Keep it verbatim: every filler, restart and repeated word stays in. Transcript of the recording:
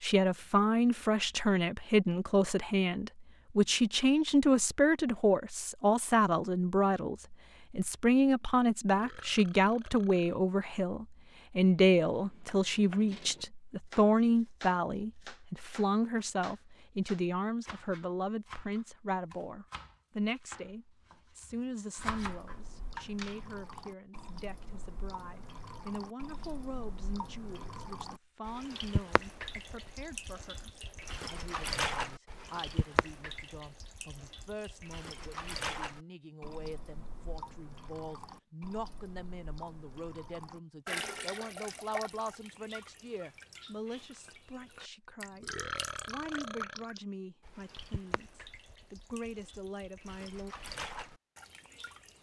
She had a fine, fresh turnip hidden close at hand, which she changed into a spirited horse, all saddled and bridled, and springing upon its back, she galloped away over hill and dale till she reached the thorny valley and flung herself into the arms of her beloved Prince Ratibor. The next day, as soon as the sun rose, she made her appearance, decked as a bride, in the wonderful robes and jewels which the fond gnome had prepared for her. I did indeed, I did indeed, Mister John. From the first moment when you used to be nigging away at them fortune balls, knocking them in among the rhododendrons as if there weren't no flower blossoms for next year. Malicious sprite, she cried, why do you begrudge me my pains, the greatest delight of my lo-